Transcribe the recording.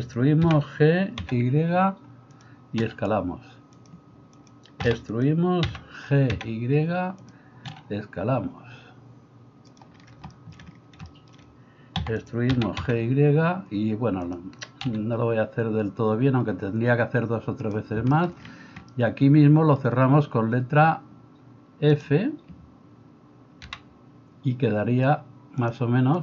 Extruimos G, Y y escalamos. Extruimos G, Y, escalamos. Extruimos G, Y y bueno, no lo voy a hacer del todo bien, aunque tendría que hacer 2 o 3 veces más. Y aquí mismo lo cerramos con letra F y quedaría más o menos